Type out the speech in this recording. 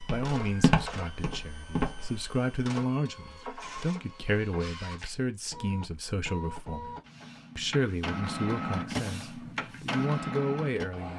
By all means, subscribe to the charities. Subscribe to them largely. Don't get carried away by absurd schemes of social reform. Surely, what Mr. Wilcox says, that you want to go away early